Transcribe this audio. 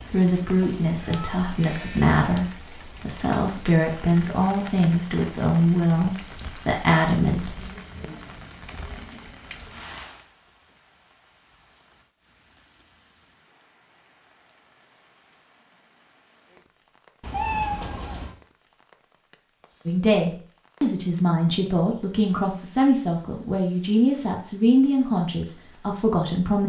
Through the bruteness and toughness of matter, the subtle spirit bends all things to its own will. The adamant day. Visit his mind, she thought, looking across the semicircle where Eugenia sat serenely unconscious of forgotten promises.